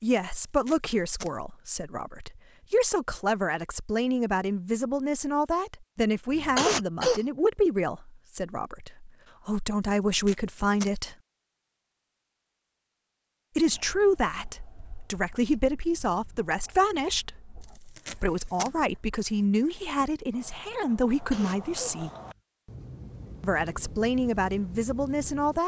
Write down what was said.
"Yes, but look here, Squirrel," said Robert. "You're so clever at explaining about invisibleness and all that." "Then if we had the mutton it would be real," said Robert. "Oh, don't I wish we could find it." It is true that, directly he bit a piece off, the rest vanished. But it was all right because he knew he had it in his hand, though he could neither see. At explaining about invisibleness and all that.